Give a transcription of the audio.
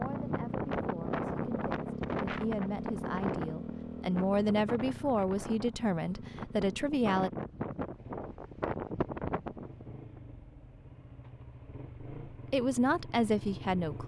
More than ever before was he convinced that he had met his ideal, and more than ever before was he determined that a triviality It was not as if he had no clue.